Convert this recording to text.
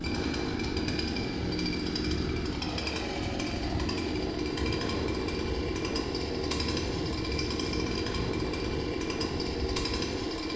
(no speech)